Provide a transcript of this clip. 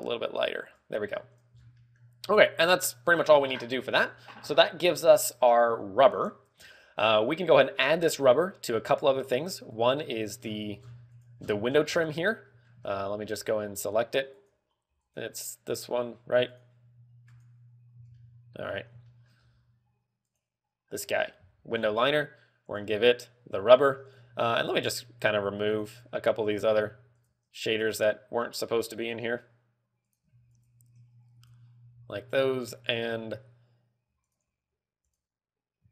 a little bit lighter. There we go. Okay, and that's pretty much all we need to do for that. So that gives us our rubber. We can go ahead and add this rubber to a couple other things. One is the window trim here. Let me just go and select it. It's this one, right? All right. This guy, window liner. We're going to give it the rubber. And let me just kind of remove a couple of these other shaders that weren't supposed to be in here. Like those, and